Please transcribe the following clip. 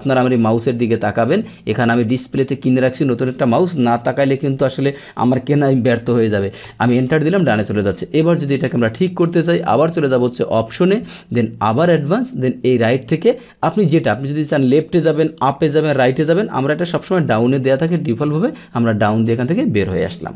আপনারা আমার এই মাউসের দিকে তাকাবেন, এখানে আমি ডিসপ্লেতে কিনে রাখছি নতুন একটা মাউস, না তাকাইলে কিন্তু আসলে আমার কেনাই ব্যর্থ হয়ে যাবে। আমি এন্টার দিলাম, ডানে চলে যাচ্ছে। এবার যদি এটাকে আমরা ঠিক করতে চাই আবার চলে যাব হচ্ছে অপশনে, দেন আবার অ্যাডভান্স, দেন এই রাইট থেকে আপনি যদি চান লেফটে যাবেন, আপে যাবেন, রাইটে যাবেন। আমরা এটা সবসময় ডাউনে দেওয়া থাকে ডিফল্টভাবে, আমরা ডাউন দিয়ে এখান থেকে বের হয়ে আসলাম।